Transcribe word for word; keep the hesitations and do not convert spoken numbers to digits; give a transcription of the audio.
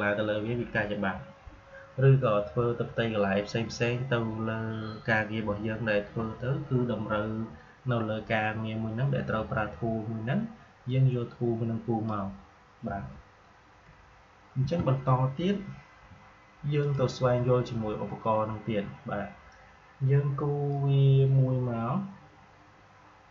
lại từ lời với việc ca chậm bạc rồi có thưa tập tay lại xem xem từ là ca kia bỏ dân này thưa tới cứ đồng rồi nào lời ca nghe mình nắng để trâu pra thu mình nắng dân vô thu mình thu màu bạc chắc bật to tiếp dương tàu xoay vô chỉ mùi ổ con tiền bạc dương cu mùi máu